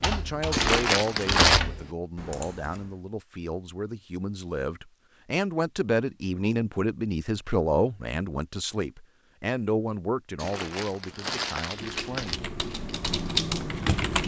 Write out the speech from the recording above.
Then the child played all day long with the golden ball down in the little fields where the humans lived, and went to bed at evening and put it beneath his pillow, and went to sleep, and no one worked in all the world because the child was playing.